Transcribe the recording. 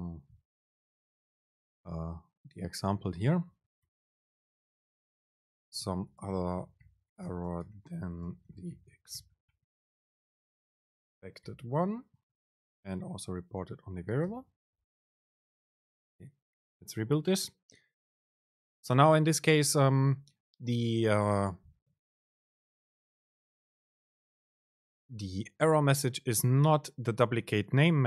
the example here. Some other error than the expected one, and also reported on the variable. Okay. Let's rebuild this. So now in this case, the error message is not the duplicate name